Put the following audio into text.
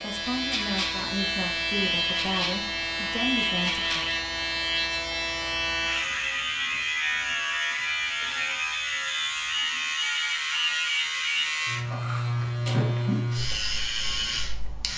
As time of America is not feared of the battle, it then began to fight.